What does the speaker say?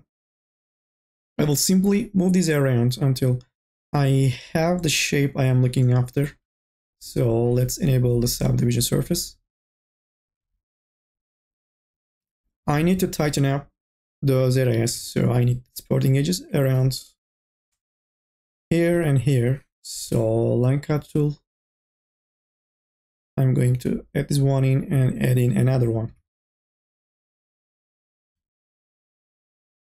I will simply move these around until I have the shape I am looking after. So let's enable the subdivision surface. I need to tighten up those areas, so I need supporting edges around here and here. So line cut tool, I'm going to add this one in and add in another one.